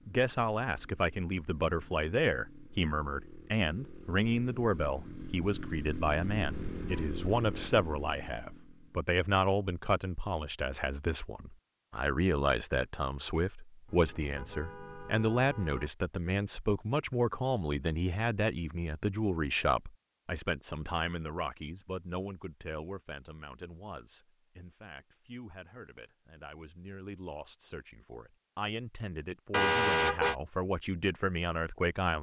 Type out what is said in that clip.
"Guess I'll ask if I can leave the butterfly there," he murmured, and, ringing the doorbell, he was greeted by a man. "It is one of several I have, but they have not all been cut and polished as has this one." "I realize that, Tom Swift," was the answer, and the lad noticed that the man spoke much more calmly than he had that evening at the jewelry shop. "I spent some time in the Rockies, but no one could tell where Phantom Mountain was. In fact, few had heard of it, and I was nearly lost searching for it. I intended it for you anyhow, for what you did for me on Earthquake Island.